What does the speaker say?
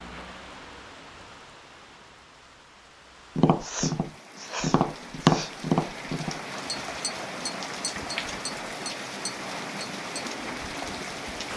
(no speech)